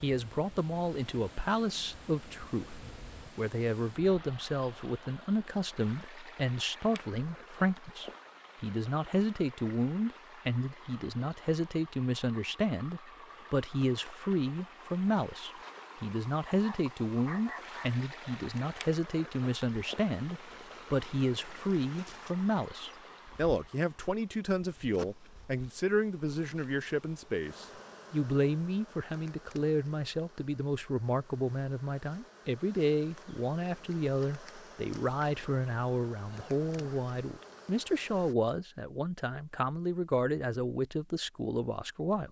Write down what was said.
He has brought them all into a palace of truth, where they have revealed themselves with an unaccustomed and startling frankness. He does not hesitate to wound, and he does not hesitate to misunderstand, but he is free from malice. He does not hesitate to wound, and he does not hesitate to misunderstand, but he is free from malice. Now look, you have 22 tons of fuel, and considering the position of your ship in space... You blame me for having declared myself to be the most remarkable man of my time? Every day, one after the other, they ride for an hour round the whole wide world. Mr. Shaw was, at one time, commonly regarded as a wit of the school of Oscar Wilde.